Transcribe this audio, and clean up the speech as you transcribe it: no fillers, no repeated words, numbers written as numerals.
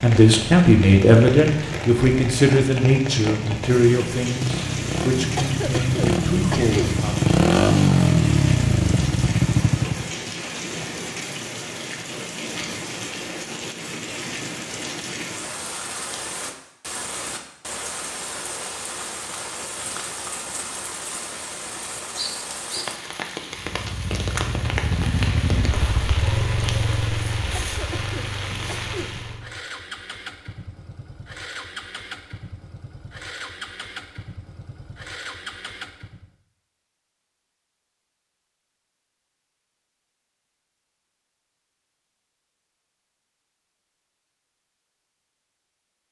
And this can be made evident if we consider the nature of material things, which contain a twofold property.